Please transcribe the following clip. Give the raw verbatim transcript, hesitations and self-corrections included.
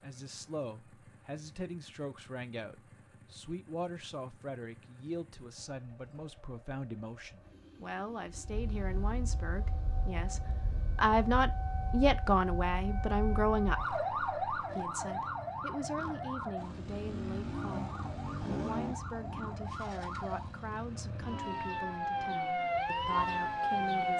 as his slow, hesitating strokes rang out, Sweetwater saw Frederick yield to a sudden but most profound emotion. Well, I've stayed here in Winesburg. Yes, I've not yet gone away, but I'm growing up, he had said. It was early evening of a day in the late fall. The Winesburg County Fair had brought crowds of country people into town. The thought out came into